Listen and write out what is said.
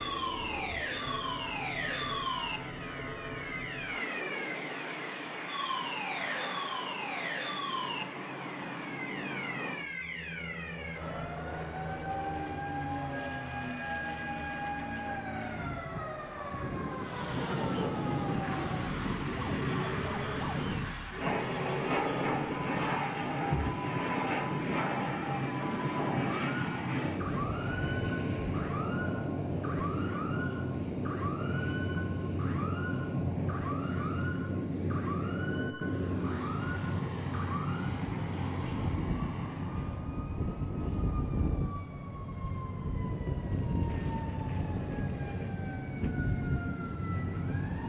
(no speech)